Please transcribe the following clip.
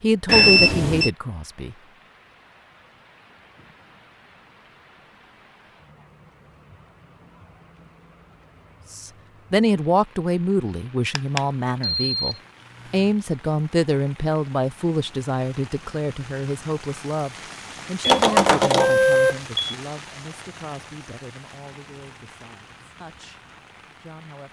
He had told her that he hated Crosby. Then he had walked away moodily, wishing him all manner of evil. Ames had gone thither impelled by a foolish desire to declare to her his hopeless love, and she had answered him by telling him that she loved Mr. Crosby better than all the world besides. John, however,